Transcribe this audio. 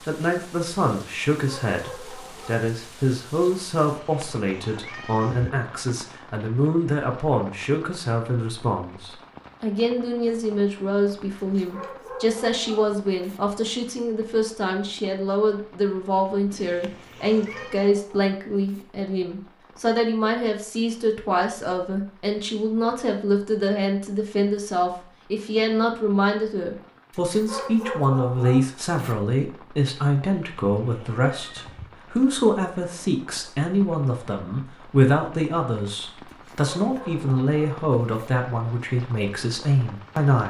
That night the sun shook his head, that is, his whole self oscillated on an axis, and the moon thereupon shook herself in response. Again Dunia's image rose before him, just as she was when, after shooting the first time, she had lowered the revolver in terror and gazed blankly at him, so that he might have seized her twice over, and she would not have lifted her hand to defend herself if he had not reminded her. For since each one of these severally is identical with the rest, whosoever seeks any one of them without the others does not even lay hold of that one which he makes his aim. 9.